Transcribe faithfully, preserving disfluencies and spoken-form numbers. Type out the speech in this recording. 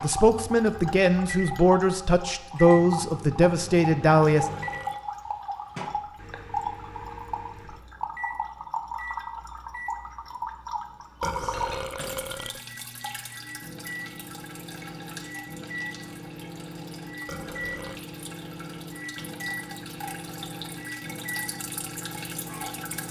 The spokesman of the Gens, whose borders touched those of the devastated Dalius,